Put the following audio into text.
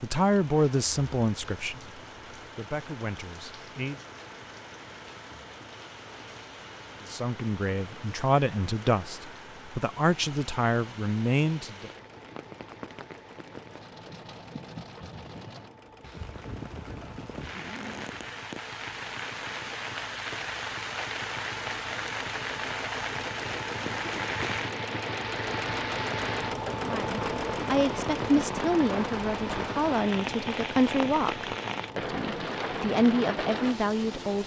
The tire bore this simple inscription: Rebecca Winters, 8. The sunken grave, and trod it into dust, but the arch of the tire remained to I expect Miss Tilney and her brother to call on you to take a country walk. The envy of every valued old